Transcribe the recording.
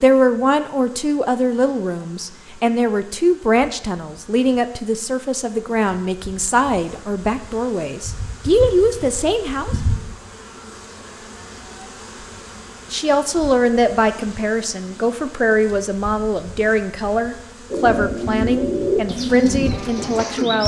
There were 1 or 2 other little rooms, and there were 2 branch tunnels leading up to the surface of the ground, making side or back doorways. Do you use the same house? She also learned that by comparison, Gopher Prairie was a model of daring color, clever planning, and frenzied intellectuality.